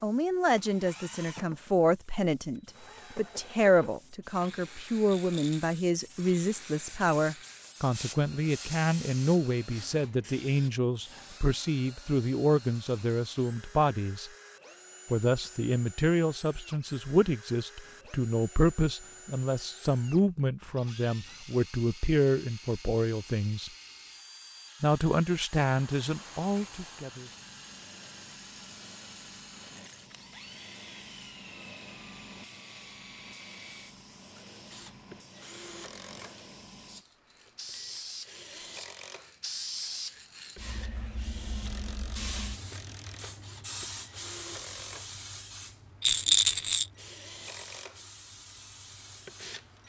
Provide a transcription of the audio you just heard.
Only in legend does the sinner come forth penitent, but terrible, to conquer pure women by his resistless power. Consequently, it can in no way be said that the angels perceive through the organs of their assumed bodies, for thus the immaterial substances would exist to no purpose unless some movement from them were to appear in corporeal things. Now to understand is an altogether